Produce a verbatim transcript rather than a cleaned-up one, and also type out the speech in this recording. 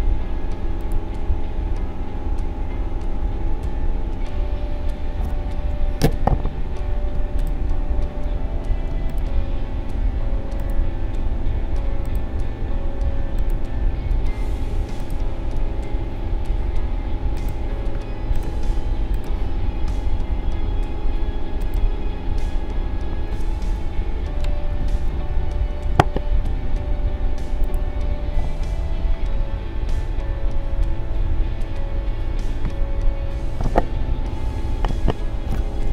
(no speech)